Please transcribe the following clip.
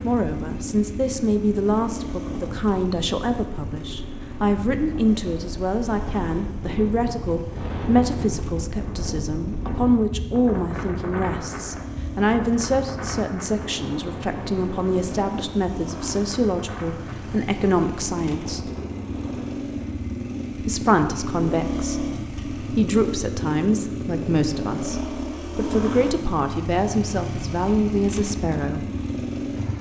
Moreover, since this may be the last book of the kind I shall ever publish, I have written into it as well as I can the heretical, metaphysical scepticism upon which all my thinking rests, and I have inserted certain sections reflecting upon the established methods of sociological and economic science. His front is convex. He droops at times, like most of us, but for the greater part he bears himself as valiantly as a sparrow.